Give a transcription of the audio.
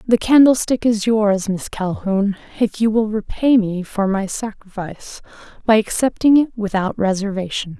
The candlestick is yours, Miss Calhoun, if you will repay me for my sacrifice by accepting it without reservation.